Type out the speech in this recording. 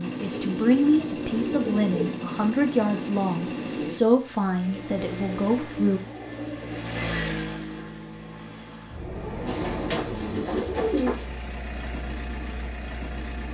is to bring me a piece of linen 100 yards long, so fine that it will go through.